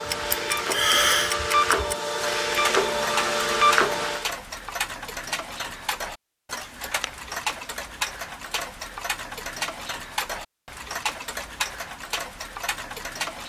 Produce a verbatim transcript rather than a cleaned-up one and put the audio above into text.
(no speech)